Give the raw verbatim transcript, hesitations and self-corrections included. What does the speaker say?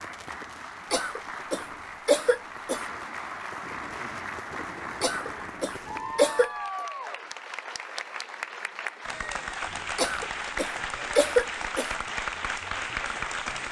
(no speech)